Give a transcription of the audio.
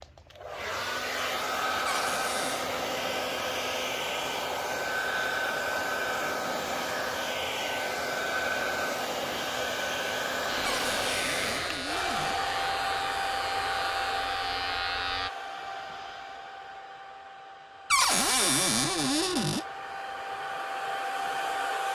(no speech)